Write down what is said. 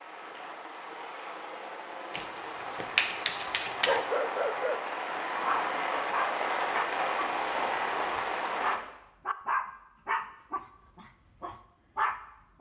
(no speech)